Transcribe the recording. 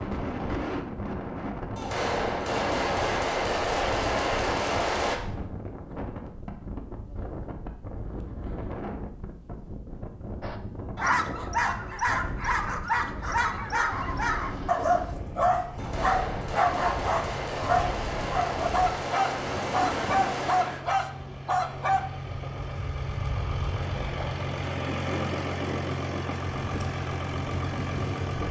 (no speech)